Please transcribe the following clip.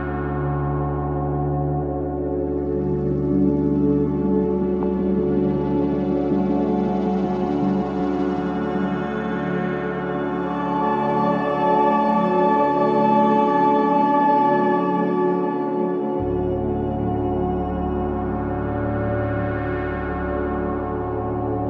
(no speech)